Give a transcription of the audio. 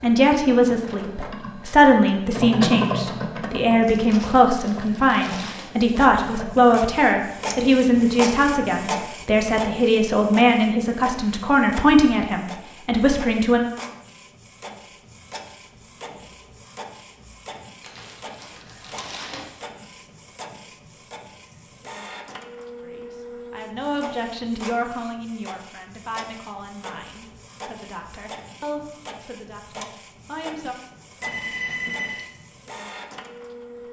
and yet he was asleep. Suddenly the scene changed. The air became close and confined, and he thought, with a glow of terror, that he was in the Jew's house again. There sat the hideous old man in his accustomed corner, pointing at him, and whispering to an "I have no objection to your calling in your friend, if I may call in mine," said the doctor. "Well," said the doctor, "I am sorry."